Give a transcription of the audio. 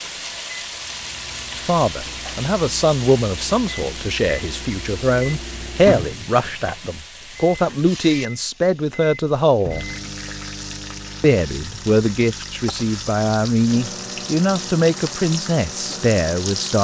father, and have a son-woman of some sort to share his future throne, Hairlin rushed at them, caught up Lootie, and sped with her to the hall. Varied were the gifts received by Irene, enough to make a princess stare with